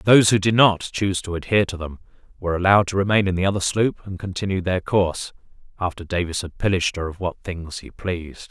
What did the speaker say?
Those who did not choose to adhere to them were allowed to remain in the other sloop and continue their course, after Davis had pillaged her of what things he pleased.